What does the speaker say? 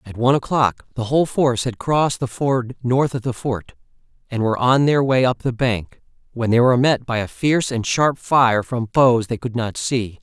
At 1 o'clock, the whole force had crossed the ford north of the fort and were on their way up the bank when they were met by a fierce and sharp fire from foes they could not see.